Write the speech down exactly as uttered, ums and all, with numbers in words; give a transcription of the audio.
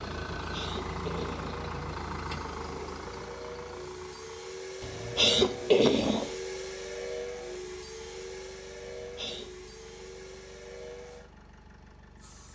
(no speech)